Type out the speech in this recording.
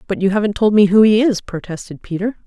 But you haven't told me who he is, protested Peter.